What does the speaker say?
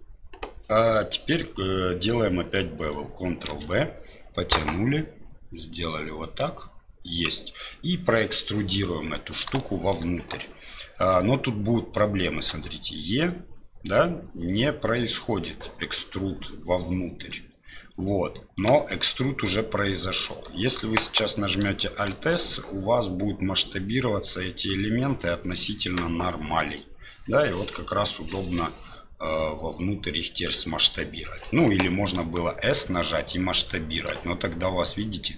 Теперь делаем опять bevel. Ctrl-B. Потянули. Сделали вот так. Есть. И проэкструдируем эту штуку вовнутрь. Но тут будут проблемы. Смотрите. E, да, не происходит экструд вовнутрь. Вот. Но экструд уже произошел. Если вы сейчас нажмете Alt-S, у вас будут масштабироваться эти элементы относительно нормалей. Да, и вот как раз удобно вовнутрь их теперь смасштабировать. Ну или можно было S нажать и масштабировать. Но тогда у вас, видите,